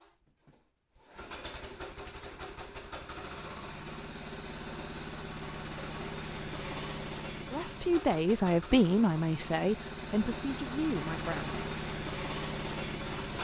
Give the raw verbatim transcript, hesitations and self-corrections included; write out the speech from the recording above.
The last two days I have been, I may say, in pursuit of you, my friend.